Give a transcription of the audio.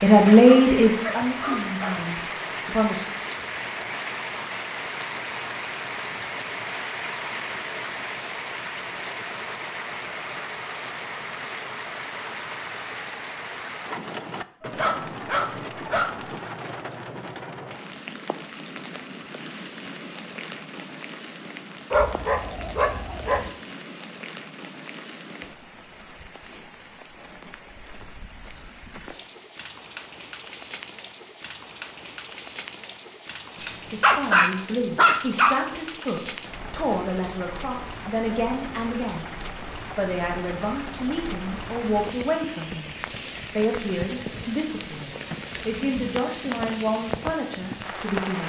It had laid its unclean hand upon the The sky was blue. He stamped his foot, tore the letter across, then again and again. But they either advanced to meet him or walked away from him. They appeared, disappeared. They seemed to dodge behind wall furniture, to be seen